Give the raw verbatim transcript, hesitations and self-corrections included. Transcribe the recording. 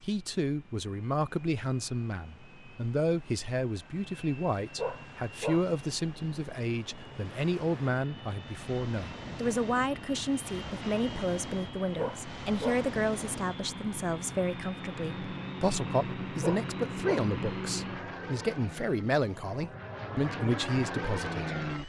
He too was a remarkably handsome man, and though his hair was beautifully white, had fewer of the symptoms of age than any old man I had before known. There was a wide cushioned seat with many pillows beneath the windows, and here the girls established themselves very comfortably. Bustlepop is the next but three on the books, and is getting very melancholy, in which he is deposited.